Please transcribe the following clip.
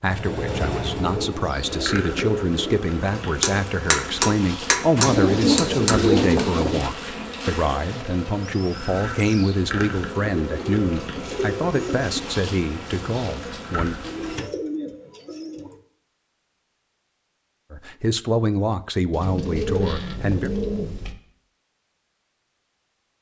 After which I was not surprised to see the children skipping backwards after her, exclaiming, "Oh, mother, it is such a lovely day for a walk." Arrived, and punctual Paul came with his legal friend at noon. "I thought it best," said he, "to call one." His flowing locks he wildly tore, and